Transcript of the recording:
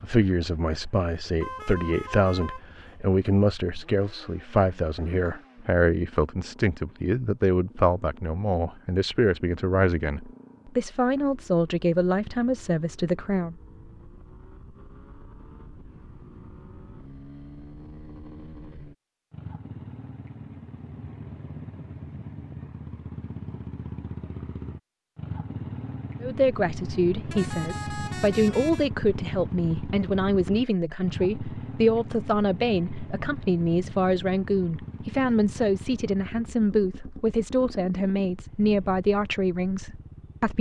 Figures of my spy say 38,000, and we can muster scarcely 5,000 here. Harry felt instinctively that they would fall back no more, and his spirits began to rise again. This fine old soldier gave a lifetime of service to the crown. Showed their gratitude, he says, by doing all they could to help me, and when I was leaving the country, the old Thathana Bane accompanied me as far as Rangoon. He found Monceux seated in a handsome booth, with his daughter and her maids, near by the archery rings.